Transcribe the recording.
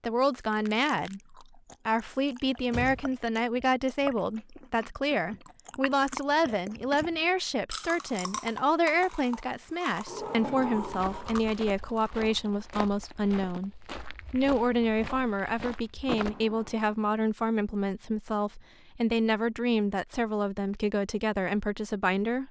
The world's gone mad. Our fleet beat the Americans the night we got disabled. That's clear. We lost 11 airships, certain, and all their airplanes got smashed. And for himself, and the idea of cooperation was almost unknown. No ordinary farmer ever became able to have modern farm implements himself, and they never dreamed that several of them could go together and purchase a binder,